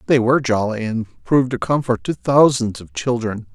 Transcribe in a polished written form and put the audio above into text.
They were jolly and proved a comfort to thousands of children.